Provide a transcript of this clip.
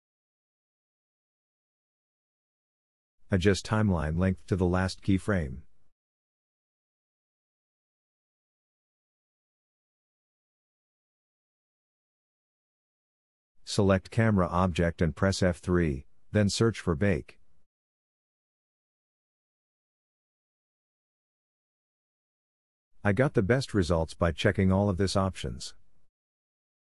Adjust timeline length to the last keyframe. Select camera object and press F3, then search for bake. I got the best results by checking all of these options.